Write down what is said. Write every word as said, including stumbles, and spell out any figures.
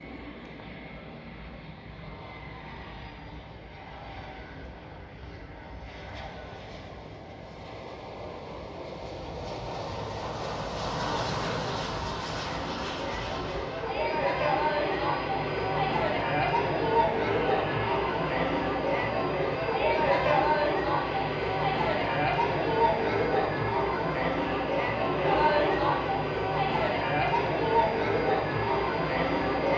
(no speech)